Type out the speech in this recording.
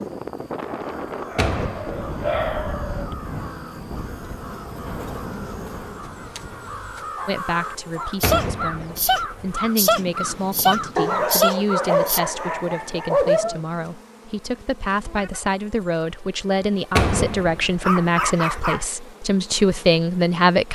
Went back to repeat the experiment, intending to make a small quantity to be used in the test which would have taken place tomorrow. He took the path by the side of the road which led in the opposite direction from the Maxineff place. To a thing, then have it